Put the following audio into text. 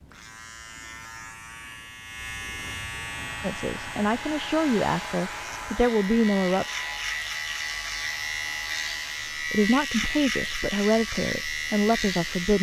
And I can assure you, Axel, that there will be no eruption. It is not contagious, but hereditary, and lepers are forbidden.